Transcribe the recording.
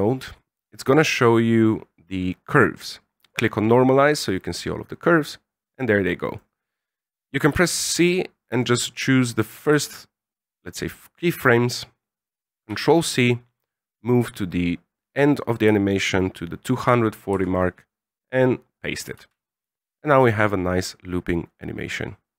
node, it's going to show you the curves. Click on normalize so you can see all of the curves, and there they go. You can press C and just choose the first, let's say, keyframes, Control C, move to the end of the animation to the 240 mark and paste it. And now we have a nice looping animation.